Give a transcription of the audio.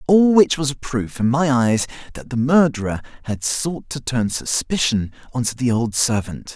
all which was proof in my eyes that the murderer had sought to turn suspicion onto the old servant.